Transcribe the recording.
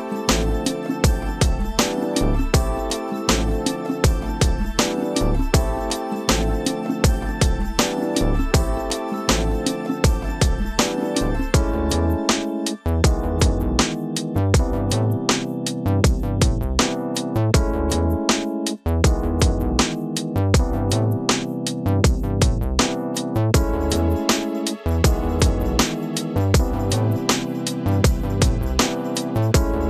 (no speech)